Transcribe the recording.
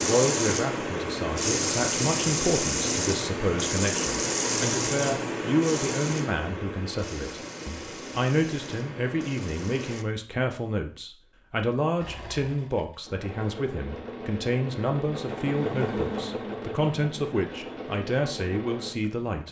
Royal Geographical Society attach much importance to this supposed connection, and declare you are the only man who can settle it. I noticed him every evening making most careful notes, and a large tin box that he has with him contains numbers of field notebooks, the contents of which I dare say will see the light